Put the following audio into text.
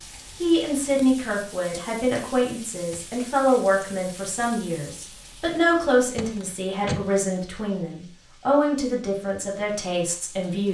He and Sidney Kirkwood had been acquaintances and fellow workmen for some years, but no close intimacy had arisen between them, owing to the difference of their tastes and views.